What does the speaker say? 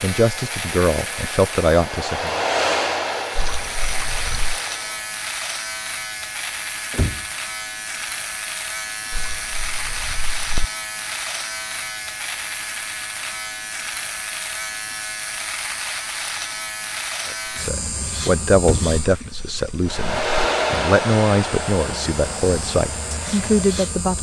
In justice to the girl, I felt that I ought to submit. What devils my deafness has set loose in me, and let no eyes but yours see that horrid sight. Concluded that the battle